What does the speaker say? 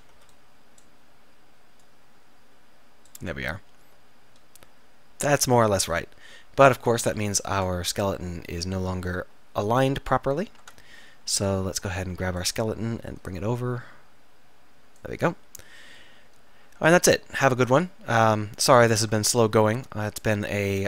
There we are. That's more or less right. But of course that means our skeleton is no longer aligned properly. So let's go ahead and grab our skeleton and bring it over. There we go. And that's it. Have a good one. Sorry this has been slow going. It's been a